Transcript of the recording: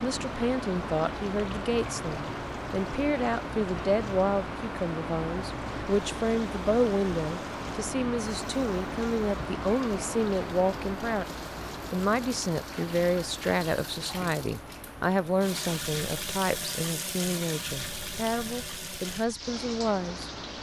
Mr. Pantin thought he heard the gate slam, and peered out through the dead wild cucumber vines which framed the bow window to see Mrs. Toomey coming up the only cement walk in Prouty. In my descent through various strata of society, I have learned something of types and of human nature, compatible in husbands and wives,